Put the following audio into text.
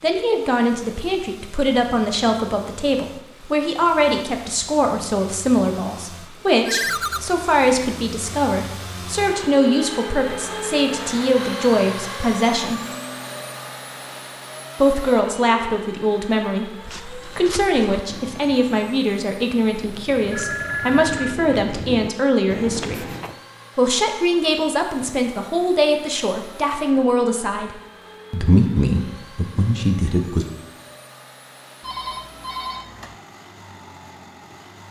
Then he had gone into the pantry to put it up on the shelf above the table, where he already kept a score or so of similar balls, which, so far as could be discovered, served no useful purpose save to yield the joy of possession. Both girls laughed over the old memory, concerning which, if any of my readers are ignorant and curious, I must refer them to Anne's earlier history. We'll shut Green Gables up and spend the whole day at the shore, daffing the world aside. To meet me, but when she did it was